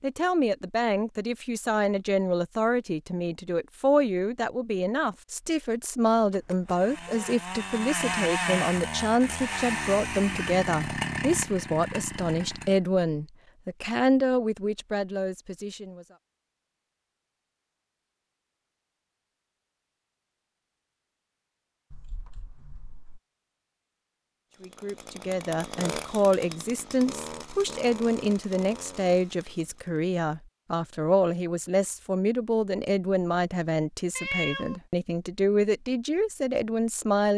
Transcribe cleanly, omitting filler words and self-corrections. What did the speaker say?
They tell me at the bank that if you sign a general authority to me to do it for you, that will be enough." Stifford smiled at them both as if to felicitate them on the chance which had brought them together. This was what astonished Edwin, the candour with which Bradlaugh's position was up. We group together and call existence, pushed Edwin into the next stage of his career. After all, he was less formidable than Edwin might have anticipated. "Anything to do with it, did you?" said Edwin, smiling.